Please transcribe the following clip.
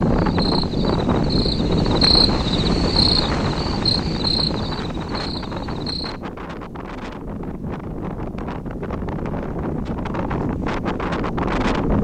(no speech)